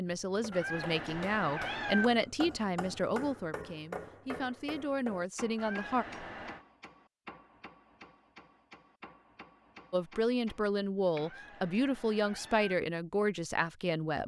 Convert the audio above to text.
Miss Elizabeth was making now, and when at tea time Mr. Oglethorpe came, he found Theodora North sitting on the hearth of brilliant Berlin wool, a beautiful young spider in a gorgeous Afghan web.